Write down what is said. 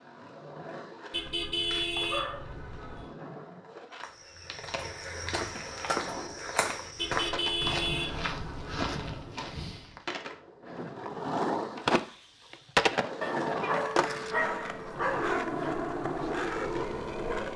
(no speech)